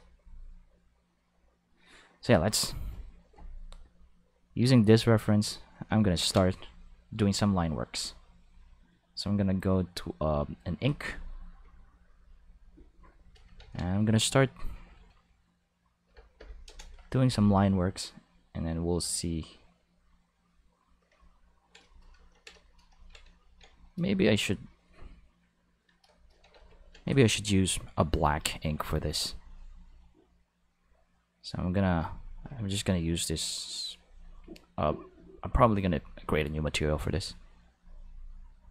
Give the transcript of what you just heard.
So yeah, using this reference, I'm gonna start doing some line works. So I'm gonna go to an ink, and I'm gonna start doing some line works, and then we'll see. Maybe I should use a black ink for this. So I'm just gonna use this. I'm probably gonna create a new material for this.